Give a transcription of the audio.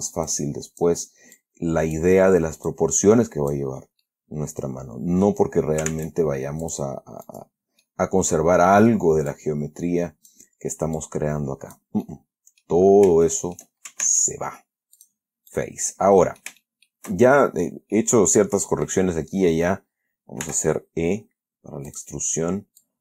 fácil después la idea de las proporciones que va a llevar nuestra mano. No porque realmente vayamos a conservar algo de la geometría que estamos creando acá. Todo eso se va. Face. Ahora, ya he hecho ciertas correcciones aquí y allá. Vamos a hacer E para la extrusión.